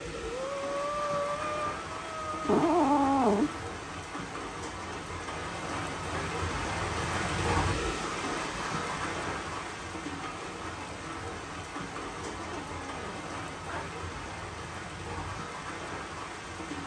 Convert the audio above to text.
(no speech)